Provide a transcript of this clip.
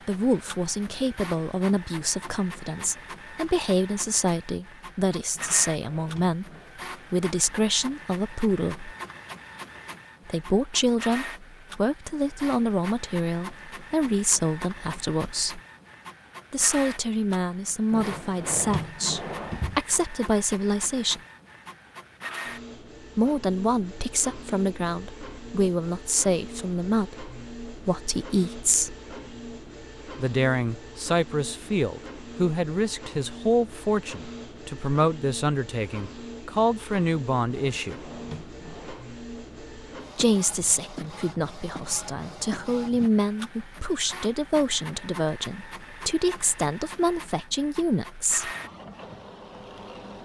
The wolf was incapable of an abuse of confidence and behaved in society, that is to say among men, with the discretion of a poodle. They bought children, worked a little on the raw material and resold them afterwards. The solitary man is a modified savage, accepted by civilization. More than one picks up from the ground, we will not say from the mud, what he eats. The daring Cypress Field, who had risked his whole fortune to promote this undertaking, called for a new bond issue. James II could not be hostile to holy men who pushed their devotion to the Virgin to the extent of manufacturing eunuchs.